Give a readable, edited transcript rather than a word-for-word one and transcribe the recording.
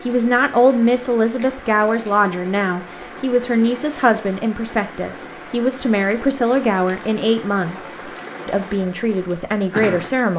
He was not old Miss Elizabeth Gower's lodger now. He was her niece's husband in prospective. He was to marry Priscilla Gower in 8 months. Of being treated with any greater ceremony.